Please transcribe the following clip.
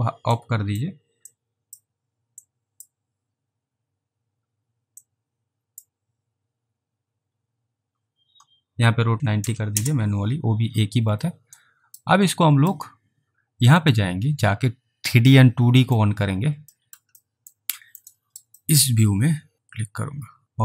Of कर दीजिए। यहाँ पे रूट 90 कर दीजिए मैनुअली, वो भी एक ही बात है। अब इसको हम लोग यहाँ पे जाएंगे, जाके 3D एंड 2D को ऑन करेंगे। इस व्यू में क्लिक करूँगा